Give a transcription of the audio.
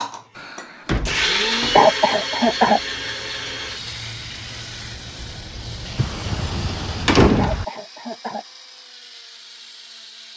(no speech)